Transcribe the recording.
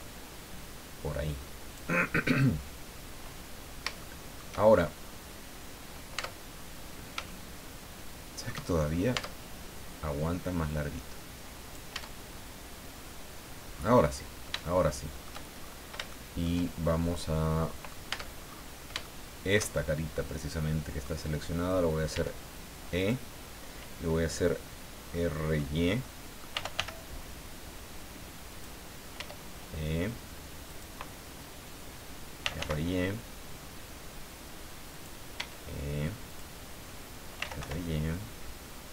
Por ahí. Ahora, ¿sabes que todavía aguanta más larguito? Ahora sí, ahora sí. Y vamos a esta carita precisamente que está seleccionada. Lo voy a hacer E. Le voy a hacer RY. RY.